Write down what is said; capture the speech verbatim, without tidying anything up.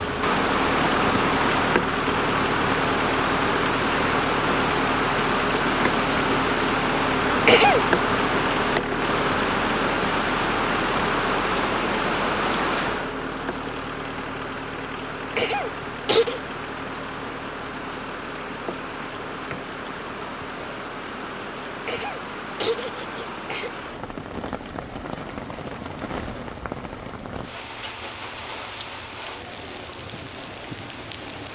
(no speech)